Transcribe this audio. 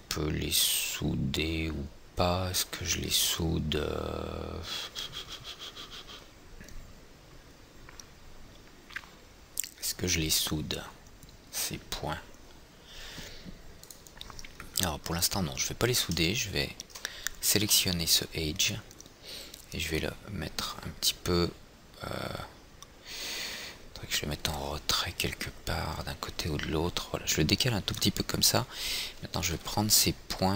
peux les souder ou pas? Est-ce que je les soude? Est-ce que je les soude, ces points? Alors pour l'instant non, je vais pas les souder, je vais sélectionner ce edge et je vais le mettre un petit peu faudrait que je le mette en retrait quelque part d'un côté ou de l'autre. Voilà, je le décale un tout petit peu comme ça. Maintenant je vais prendre ces points